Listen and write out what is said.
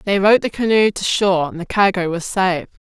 They rowed the canoe to shore and the cargo was safe.